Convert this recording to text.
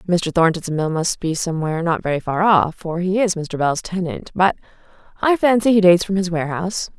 Mr. Thornton's mill must be somewhere not very far off, for he is Mr. Bell's tenant, but I fancy he dates from his warehouse.